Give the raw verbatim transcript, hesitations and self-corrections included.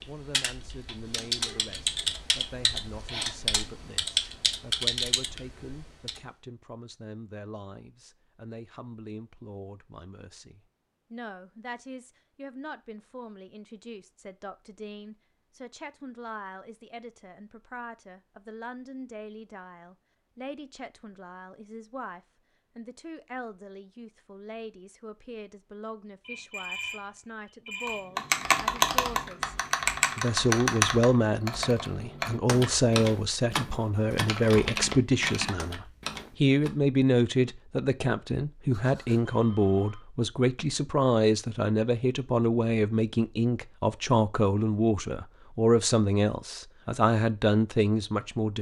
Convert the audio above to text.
One of them answered in the name of the rest that they had nothing to say but this, that when they were taken, the captain promised them their lives, and they humbly implored my mercy. No, that is, you have not been formally introduced, said Doctor Dean. Sir Chetwynd Lyle is the editor and proprietor of the London Daily Dial. Lady Chetwynd Lyle is his wife, and the two elderly, youthful ladies who appeared as Bologna fishwives last night at the ball are his daughters. The vessel was well manned, certainly, and all sail was set upon her in a very expeditious manner. Here it may be noted that the captain, who had ink on board, was greatly surprised that I never hit upon a way of making ink of charcoal and water, or of something else, as I had done things much more difficult.